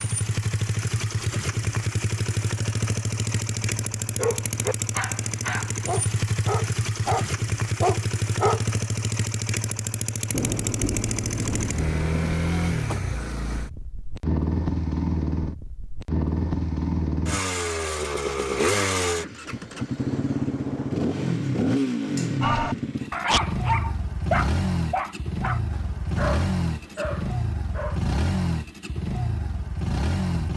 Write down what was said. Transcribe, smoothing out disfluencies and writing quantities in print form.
(no speech)